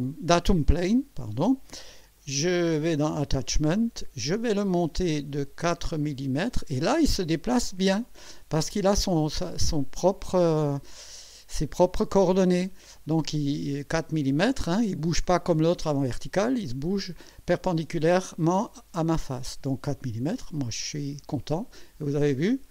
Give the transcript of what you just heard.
datum plane, pardon. Je vais dans Attachment, je vais le monter de 4 mm et là il se déplace bien parce qu'il a ses propres coordonnées. Donc 4 mm, hein, il ne bouge pas comme l'autre avant vertical, il se bouge perpendiculairement à ma face. Donc 4 mm, moi je suis content. Et vous avez vu,